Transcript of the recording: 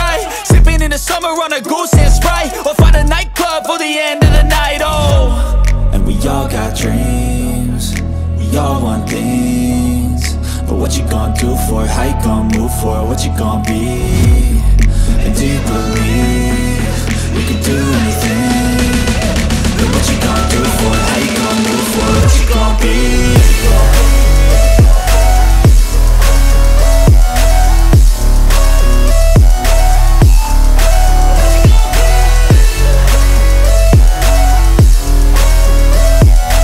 Sipping in the summer on a goose and Sprite, or find a nightclub for the end of the night. Oh, and we all got dreams, we all want things, but what you gonna do for it? How you gonna move for it? What you gonna be? And do you believe we can do anything? But what you gonna do for it? How you gonna move for it? What you gonna be?